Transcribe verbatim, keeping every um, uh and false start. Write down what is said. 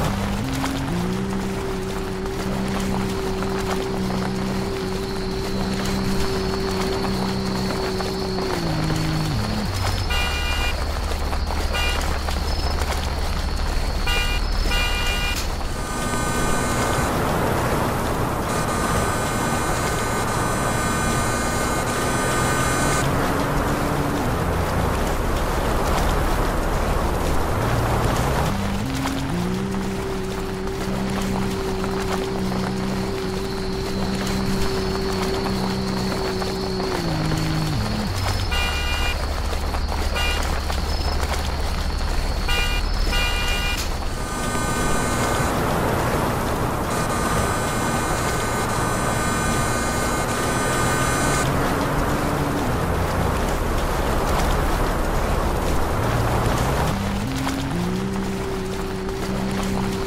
(no speech)